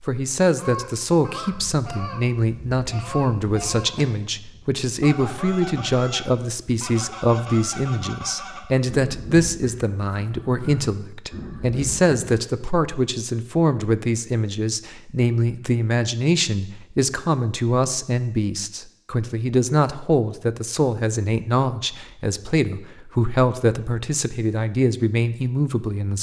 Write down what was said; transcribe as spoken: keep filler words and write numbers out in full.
For he says that the soul keeps something, namely, not informed with such image, which is able freely to judge of the species of these images, and that this is the mind or intellect. And he says that the part which is informed with these images, namely the imagination, is common to us and beasts. Consequently, he does not hold that the soul has innate knowledge, as Plato, who held that the participated ideas remain immovably in the